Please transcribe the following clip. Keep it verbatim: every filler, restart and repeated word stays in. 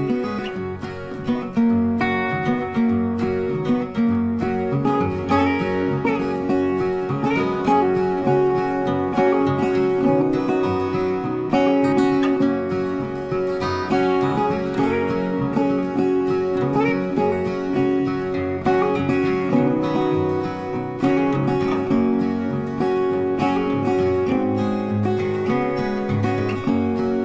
(no speech)